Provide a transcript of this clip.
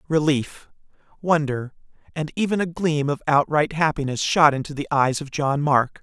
Relief, wonder, and even a gleam of outright happiness shot into the eyes of John Mark.